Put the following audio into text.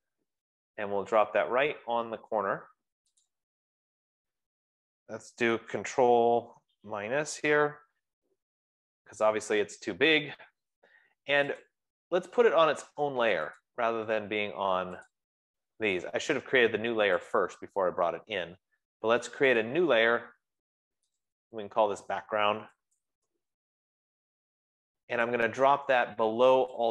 And we'll drop that right on the corner. Let's do Control minus here, because obviously it's too big. And let's put it on its own layer rather than being on these. I should have created the new layer first before I brought it in. But let's create a new layer. We can call this background. And I'm going to drop that below all